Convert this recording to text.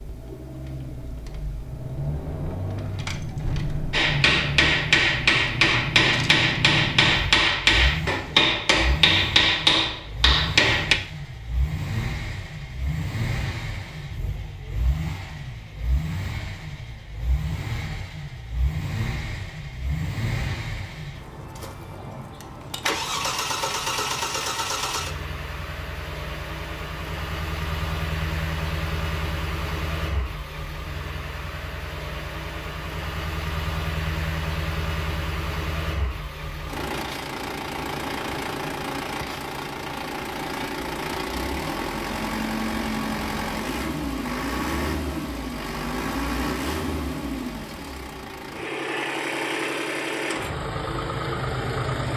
(no speech)